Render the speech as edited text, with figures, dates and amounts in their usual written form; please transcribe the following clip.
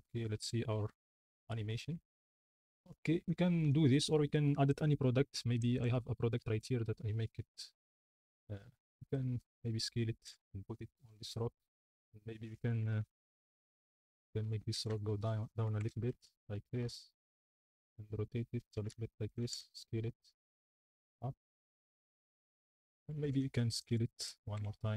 Okay, let's see our animation. Okay, we can do this, or we can add any product. Maybe I have a product right here that I make it. We can maybe scale it and put it on this rock. Maybe we can make this rock go down a little bit like this, and rotate it a little bit like this. Scale it up, and maybe we can scale it one more time.